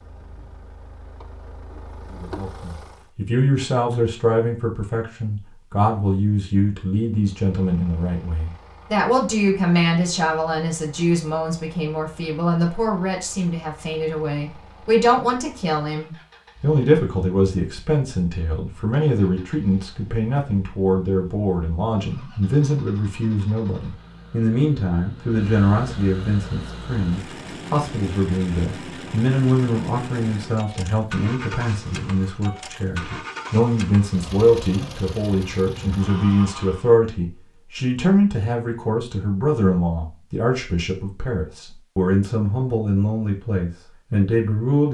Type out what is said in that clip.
If you yourselves are striving for perfection, God will use you to lead these gentlemen in the right way. That will do, commanded Chauvelin, as the Jew's moans became more feeble and the poor wretch seemed to have fainted away. We don't want to kill him. The only difficulty was the expense entailed, for many of the retreatants could pay nothing toward their board and lodging, and Vincent would refuse nobody. In the meantime, through the generosity of Vincent's friends, hospitals were being built, and men and women were offering themselves to help in any capacity in this work of charity. Knowing Vincent's loyalty to Holy Church and his obedience to authority, she determined to have recourse to her brother-in-law, the Archbishop of Paris, who were in some humble and lonely place, and de Bérulle